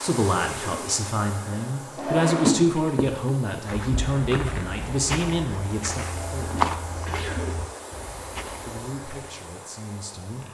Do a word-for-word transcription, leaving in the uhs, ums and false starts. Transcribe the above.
So the lad caught this a fine thing, but as it was too far to get home that day, he turned in for the night to the same inn where he had slept before. A new picture, it seems to me.